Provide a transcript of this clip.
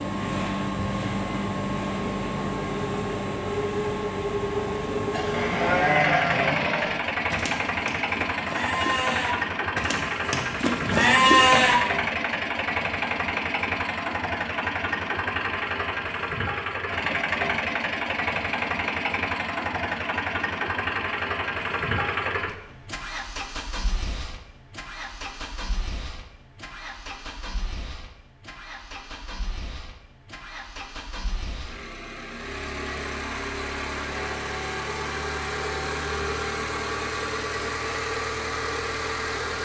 (no speech)